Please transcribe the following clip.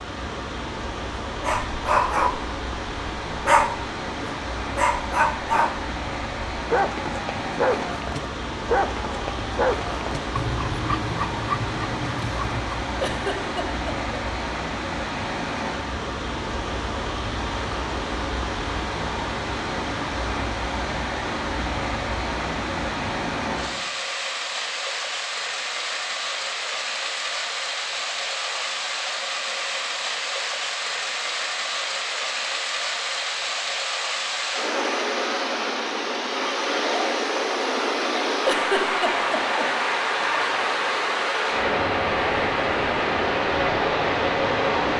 (no speech)